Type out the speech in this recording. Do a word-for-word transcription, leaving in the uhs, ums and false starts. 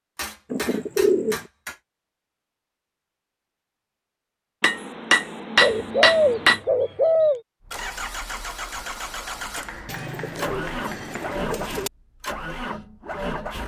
(no speech)